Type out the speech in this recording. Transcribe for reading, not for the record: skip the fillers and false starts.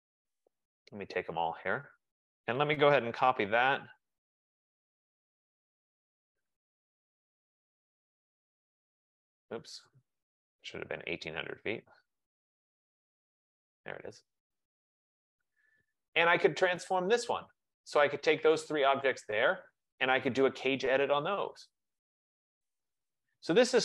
Let me take them all here. And let me go ahead and copy that. Oops, should have been 1,800 feet. There it is. And I could transform this one. So I could take those 3 objects there and I could do a cage edit on those. So this is